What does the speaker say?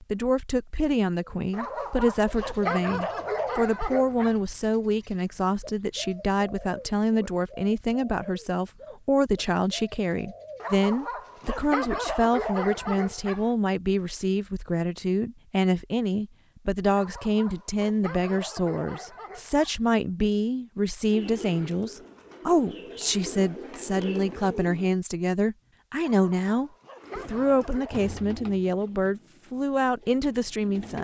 The dwarf took pity on the queen, but his efforts were vain, for the poor woman was so weak and exhausted that she died without telling the dwarf anything about herself or the child she carried. Then the crumbs which fell from the rich man's table might be received with gratitude, and if any, but the dogs came to tend the beggar's sores, such might be received as angels. "Oh!" she said suddenly, clapping her hands together, "I know now!" Threw open the casement, and the yellow bird flew out into the streaming sun.